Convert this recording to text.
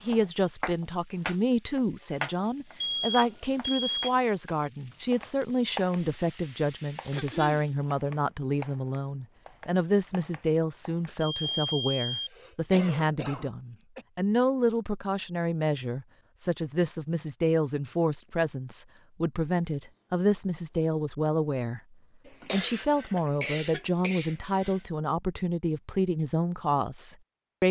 "He has just been talking to me, too," said John, "as I came through the squire's garden." She had certainly shown defective judgment in desiring her mother not to leave them alone, and of this Mrs. Dale soon felt herself aware. The thing had to be done, and no little precautionary measure, such as this of Mrs. Dale's enforced presence, would prevent it. Of this Mrs. Dale was well aware, and she felt, moreover, that John was entitled to an opportunity of pleading his own cause.